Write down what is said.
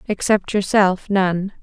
Except yourself, none.